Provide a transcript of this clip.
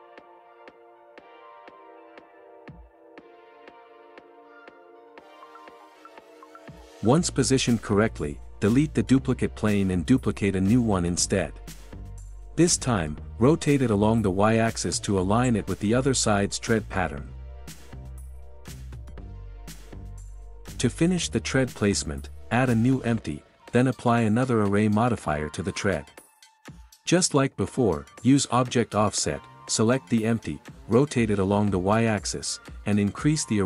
Once positioned correctly, delete the duplicate plane and duplicate a new one instead. This time, rotate it along the y-axis to align it with the other side's tread pattern. To finish the tread placement, add a new empty, then apply another array modifier to the tread. Just like before, use Object Offset, select the empty, rotate it along the y-axis, and increase the